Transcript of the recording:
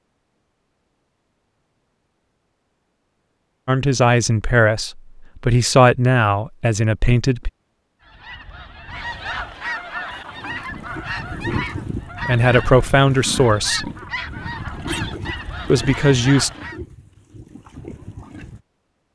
Turned his eyes in Paris, but he saw it now as in a painted and had a profounder source. It was because Juste